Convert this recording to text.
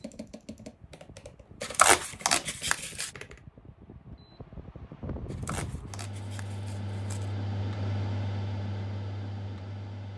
(no speech)